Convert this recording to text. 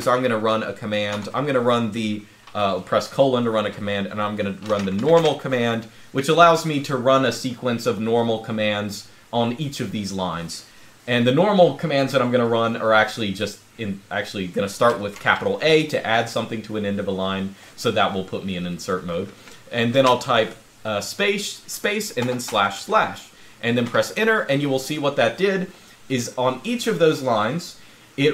So I'm going to run a command. I'm going to run the press colon to run a command, and I'm going to run the normal command, which allows me to run a sequence of normal commands on each of these lines. And the normal commands that I'm going to run are actually going to start with capital A to add something to an end of a line, so that will put me in insert mode. And then I'll type space, and then // and then press enter, and you will see what that did is on each of those lines,